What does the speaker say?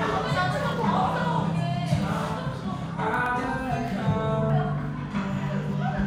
(no speech)